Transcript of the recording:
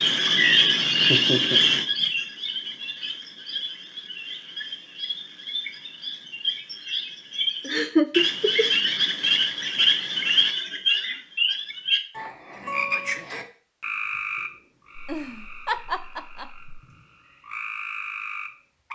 (no speech)